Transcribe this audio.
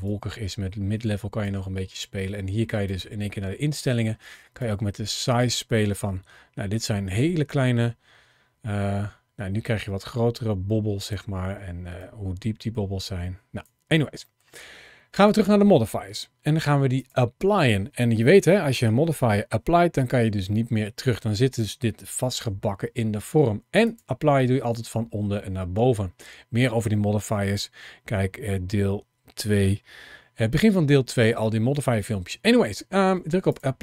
wolkig is. Met mid-level kan je nog een beetje spelen. En hier kan je dus in één keer naar de instellingen. Kan je ook met de size spelen van, nou dit zijn hele kleine, nou nu krijg je wat grotere bobbels zeg maar. En hoe diep die bobbels zijn. Nou, anyways. Gaan we terug naar de modifiers. En dan gaan we die applyen. En je weet hè, als je een modifier applied, dan kan je dus niet meer terug. Dan zit dus dit vastgebakken in de vorm. En apply doe je altijd van onder naar boven. Meer over die modifiers. Kijk, deel 2. Begin van deel 2, al die modifier filmpjes. Anyways, druk op apply.